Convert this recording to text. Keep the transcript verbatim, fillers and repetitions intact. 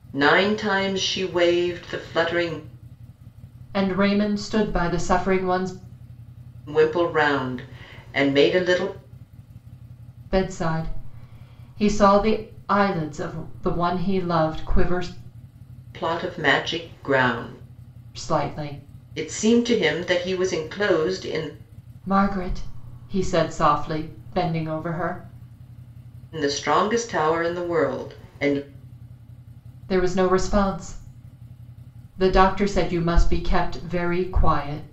Nine times she waved the fluttering, and Raymond stood by the suffering one's wimple round, and made a little bedside. He saw the eyelids of the one he loved quiver, plot of magic ground, slightly. It seemed to him that he was enclosed in Margaret, he said softly, bending over her, in the strongest tower in the world, and there was no response. The doctor said you must be kept very quiet.